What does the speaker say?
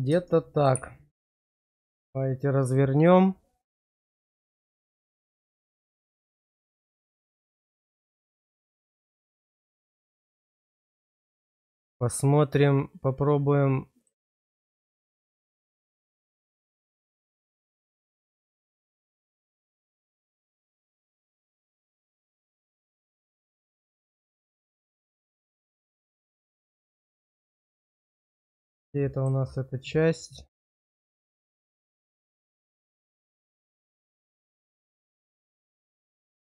Где-то так. Давайте развернем. Посмотрим, попробуем. Где это у нас эта часть?